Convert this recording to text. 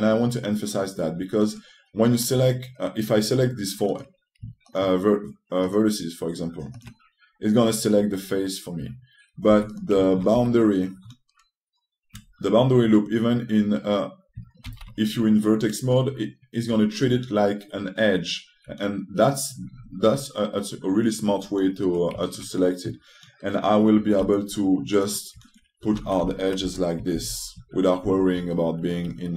And I want to emphasize that because when you select, if I select these 4 vertices, for example, it's going to select the face for me. But the boundary loop, even in if you're in vertex mode, it is going to treat it like an edge, and that's a really smart way to select it. And I will be able to just put out the edges like this without worrying about being in